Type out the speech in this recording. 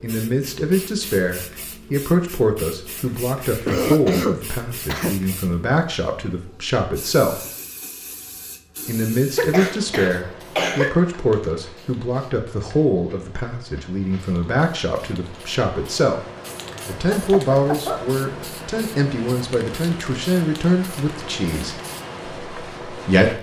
In the midst of his despair, he approached Porthos, who blocked up the whole of the passage leading from the back shop to the shop itself. In the midst of his despair, he approached Porthos, who blocked up the whole of the passage leading from the back shop to the shop itself. The 10 full bottles were 10 empty ones by the time Truchen returned with the cheese. Yet,